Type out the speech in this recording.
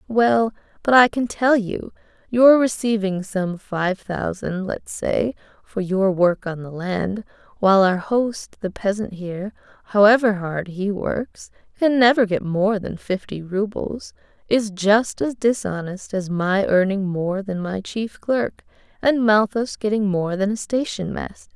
Well, but I can tell you, you're receiving some 5,000, let's say, for your work on the land, while our host, the peasant here, however hard he works, can never get more than 50 rubles, is just as dishonest as my earning more than my chief clerk, and Malthus getting more than a station master.